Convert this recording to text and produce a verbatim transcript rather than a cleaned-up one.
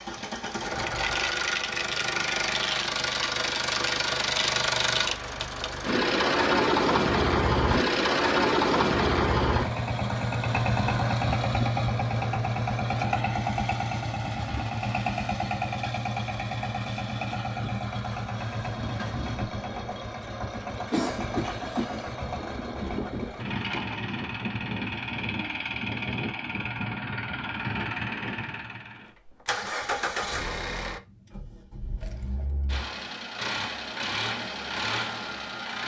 (no speech)